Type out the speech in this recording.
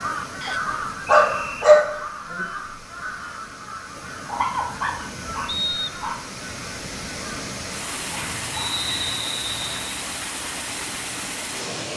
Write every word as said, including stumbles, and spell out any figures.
(no speech)